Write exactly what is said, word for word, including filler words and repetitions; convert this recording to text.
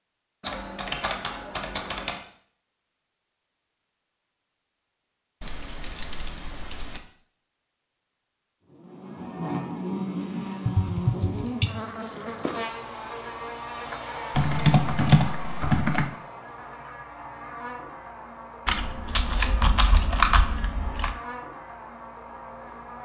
(no speech)